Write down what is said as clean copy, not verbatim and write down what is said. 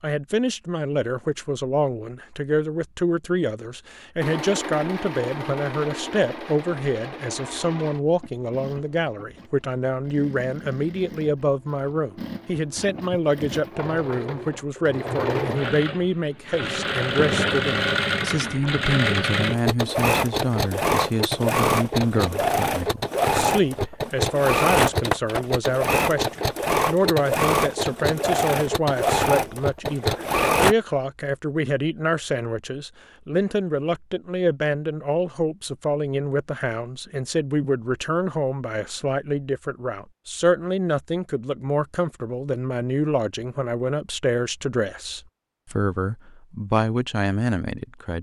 I had finished my letter, which was a long one, together with 2 or 3 others, and had just gotten to bed when I heard a step overhead as of someone walking along the gallery, which I now knew ran immediately above my room. He had sent my luggage up to my room, which was ready for me, and he bade me make haste and dress for dinner. This is the independence of a man who sells his daughter as he has sold the weeping girl. Sleep, as far as I was concerned, was out of the question. Nor do I think that Sir Francis or his wife slept much either. 3 o'clock, after we had eaten our sandwiches, Linton reluctantly abandoned all hopes of falling in with the hounds, and said we would return home by a slightly different route. Certainly nothing could look more comfortable than my new lodging when I went upstairs to dress. Fervor, by which I am animated, cried